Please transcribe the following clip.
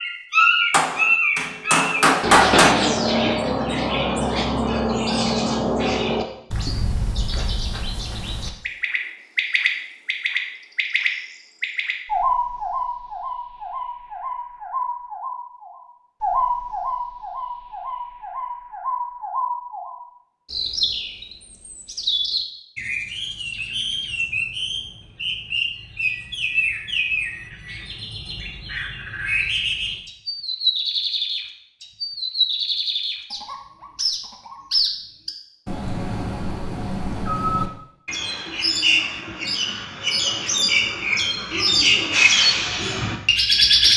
(no speech)